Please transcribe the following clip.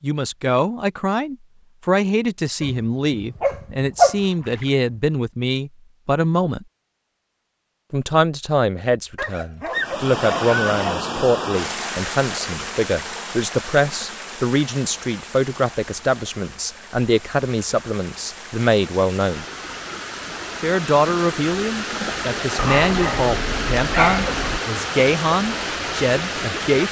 "You must go?" I cried, for I hated to see him leave, and it seemed that he had been with me but a moment. From time to time heads returned to look at Romoran's portly and handsome figure, which the press, the Regent Street photographic establishments, and the Academy supplements had made well known. "Fair daughter of Helium, that this man you call Damphon is Gahan, Jed of Gath,